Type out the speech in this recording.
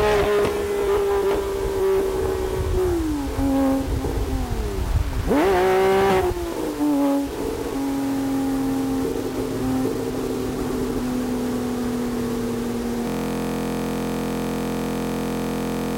(no speech)